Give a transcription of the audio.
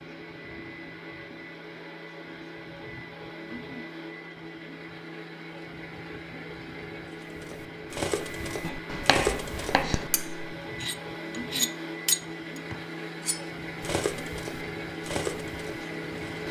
(no speech)